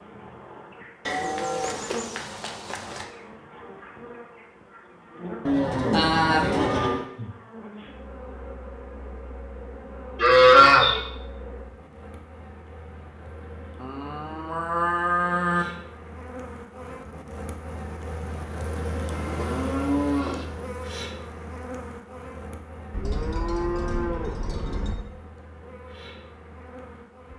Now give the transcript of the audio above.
(no speech)